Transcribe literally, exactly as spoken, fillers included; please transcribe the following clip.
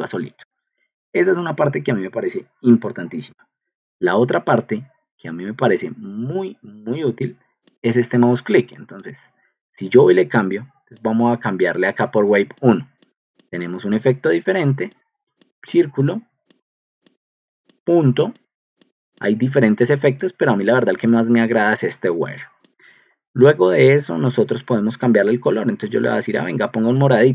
solito. Esa es una parte que a mí me parece importantísima. La otra parte que a mí me parece muy, muy útil es este mouse click. Entonces, si yo hoy le cambio, pues vamos a cambiarle acá por Wave uno. Tenemos un efecto diferente, círculo, punto. Hay diferentes efectos, pero a mí la verdad el que más me agrada es este Where. Luego de eso nosotros podemos cambiarle el color. Entonces yo le voy a decir, ah, venga, ponga un moradito.